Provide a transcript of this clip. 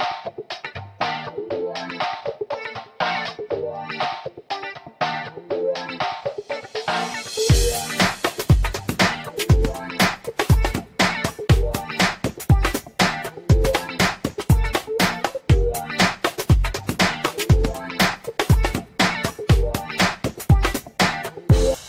(no speech)